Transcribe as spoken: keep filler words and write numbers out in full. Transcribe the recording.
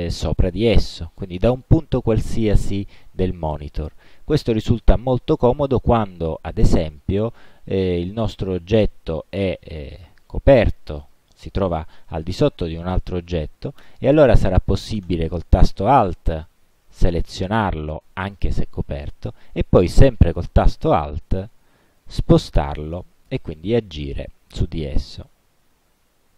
sopra di esso, quindi da un punto qualsiasi del monitor. Questo risulta molto comodo quando, ad esempio, eh, il nostro oggetto è eh, coperto, si trova al di sotto di un altro oggetto, e allora sarà possibile col tasto Alt selezionarlo anche se coperto e poi sempre col tasto Alt spostarlo e quindi agire su di esso.